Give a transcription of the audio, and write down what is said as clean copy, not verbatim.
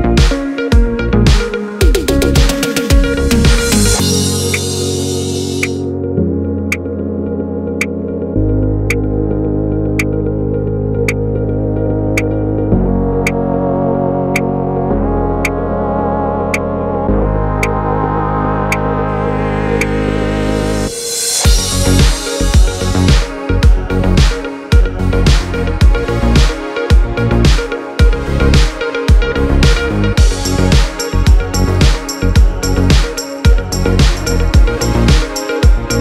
(no speech)